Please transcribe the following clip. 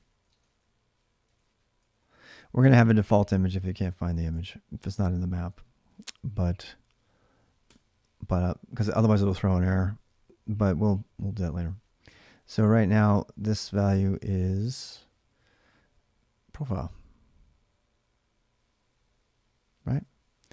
We're going to have a default image if you can't find the image, if it's not in the map. But because otherwise it'll throw an error. But we'll do that later. So right now, this value is profile. Right?